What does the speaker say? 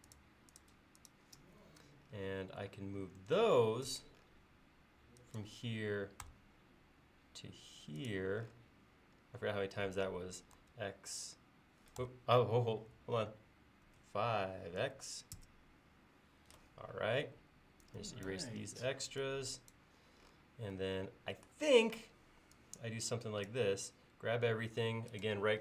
And I can move those from here to here. I forgot how many times that was. X. Hold on. 5x. All right. Just erase these extras. And then I think I do something like this. Grab everything. Again, right